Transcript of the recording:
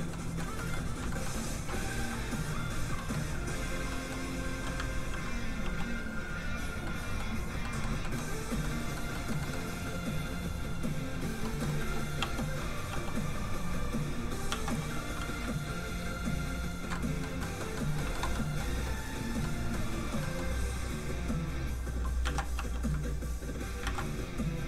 (no speech)